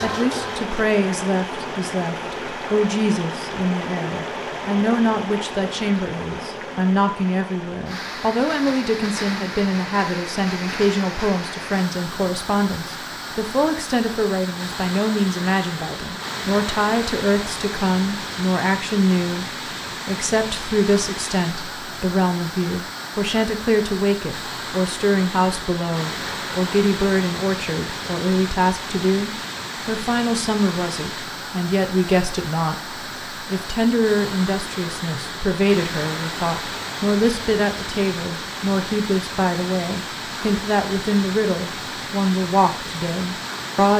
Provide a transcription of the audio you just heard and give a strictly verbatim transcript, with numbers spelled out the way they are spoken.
At least to pray is left is left, O Jesus, in the air. I know not which thy chamber is. I'm knocking everywhere. Although Emily Dickinson had been in the habit of sending occasional poems to friends and correspondents, the full extent of her writing was by no means imagined by them, nor tied to earths to come, nor action new, except through this extent, the realm of view. For Chanticleer to wake it, or stirring house below, or giddy bird in orchard, or early task to do, her final summer was it, and yet we guessed it not. If tenderer industriousness pervaded her, we thought, nor lisped at the table, nor heedless by the way, hint that within the riddle one will walk today. Broad